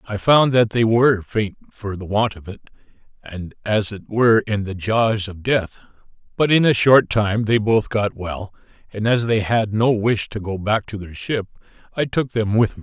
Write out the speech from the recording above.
I found that they were faint for the want of it, and as it were in the jaws of death. But in a short time they both got well, and as they had no wish to go back to their ship, I took them with me.